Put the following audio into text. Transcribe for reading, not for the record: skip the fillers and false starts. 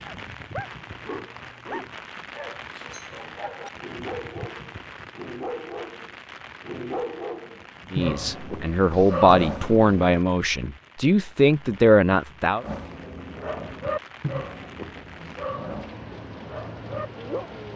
Knees, and her whole body torn by emotion. Do you think that there are not thousands?